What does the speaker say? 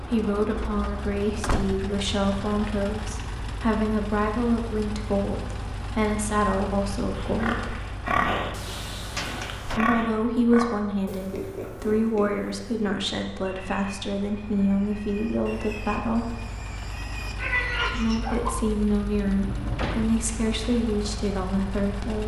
He rode upon a grey steed with shell-formed hooves, having a bridle of linked gold, and a saddle also of gold. And although he was one-handed, 3 warriors could not shed blood faster than he on the field of battle. No pit seemed no nearer, and they scarcely reached it on the 3rd hole.